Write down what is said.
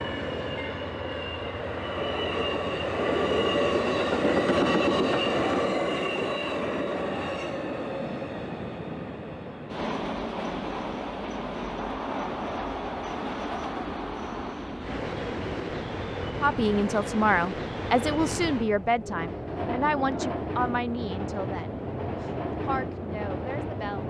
Copying until tomorrow, as it will soon be your bedtime, and I want you on my knee until then. Hark, no, there's the bell.